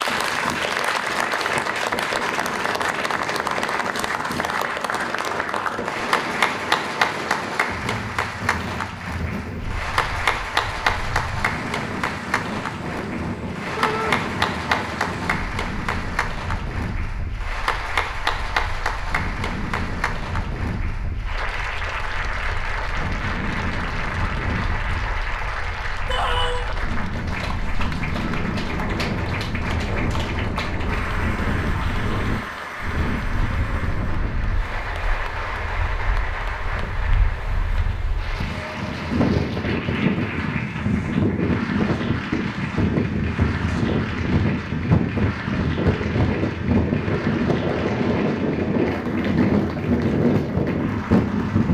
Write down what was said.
(no speech)